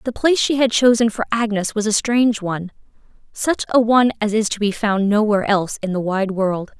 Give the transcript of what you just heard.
The place she had chosen for Agnes was a strange one, such a one as is to be found nowhere else in the wide world.